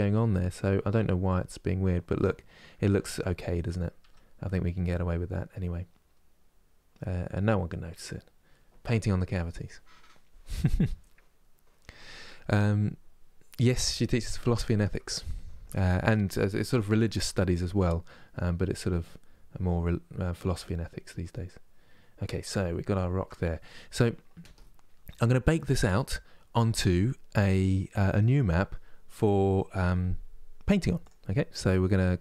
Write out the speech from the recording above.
going on there, so I don't know why it's being weird, but look, it looks okay, doesn't it? I think we can get away with that anyway. And no one can notice it. Painting on the cavities. Yes, she teaches philosophy and ethics, and it's sort of religious studies as well, but it's sort of more philosophy and ethics these days. Okay, so we've got our rock there. So I'm going to bake this out onto a new map for painting on. Okay, so we're going to